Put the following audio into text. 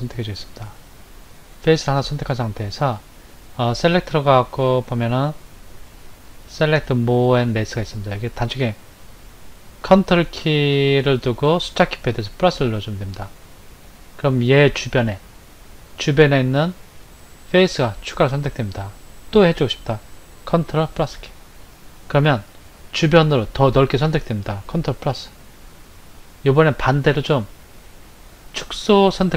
선택해 주겠습니다. 페이스를 하나 선택한 상태에서 셀렉트로 가고 보면은 셀렉트 more and less가 있습니다. 여기 단축에 컨트롤 키를 두고 숫자 키패드에서 플러스를 넣어주면 됩니다. 그럼 얘 주변에 있는 페이스가 추가로 선택됩니다. 또 해주고 싶다. 컨트롤 플러스 키. 그러면 주변으로 더 넓게 선택됩니다. 컨트롤 플러스. 이번엔 반대로 좀 축소 선택